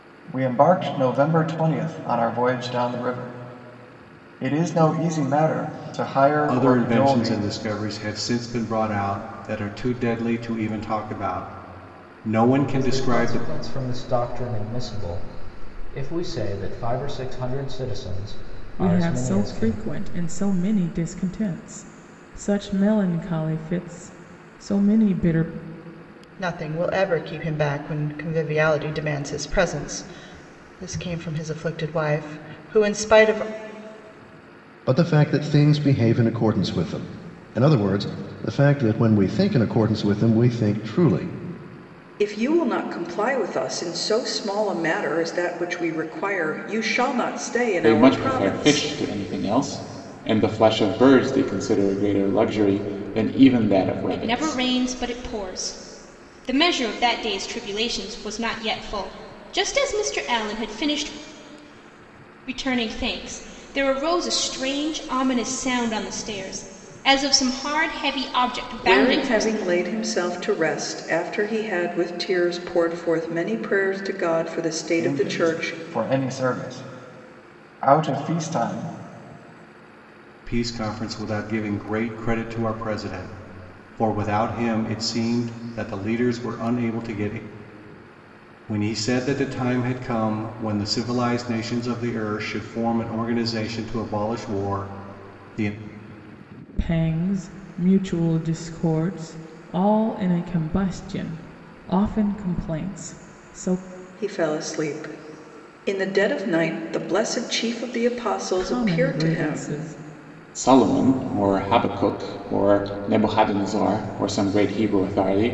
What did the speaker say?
We embarked November 20th on our voyage down the river. It is no easy matter to hire other inventions and discoveries have since been brought out that are too deadly to even talk about. No one can describe the consequence from this doctrine admissible if we say that 500 or 600 citizens we have so frequent and so many discontents, such melancholy fits, so many bitter. Nothing will ever keep him back when conviviality demands his presence. This came from his afflicted wife, who in spite of... But the fact that things behave in accordance with them. In other words, the fact that when we think in accordance with them, we think truly. If you will not comply with us in so small a matter as that which we require, you shall not stay in our province. They much prefer fish to anything else, and the flesh of birds they consider a greater luxury than even that of rabbits. It never rains, but it pours. The measure of that day's tribulations was not yet full. Just as Mr. Allen had finished returning thanks, there arose a strange, ominous sound on the stairs, as of some hard, heavy object bounding. Wherein, having laid himself to rest, after he had with tears poured forth many prayers to God for the state of the church, for any service, out of feast time, peace conference without giving great credit to our president, for without him it seemed that the leaders were unable to get it. When he said that the time had come when the civilized nations of the earth should form an organization to abolish war, the pangs, mutual discords, all in a combustion, often complaints, so he fell asleep. In the dead of night, the blessed chief of the apostles appeared to him. Solomon, or Habakkuk, or Nebuchadnezzar, or some great Hebrew authority,